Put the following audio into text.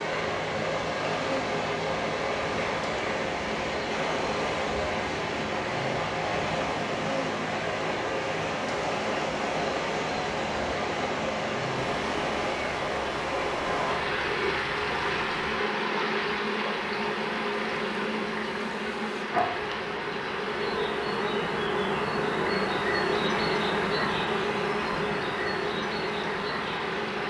(no speech)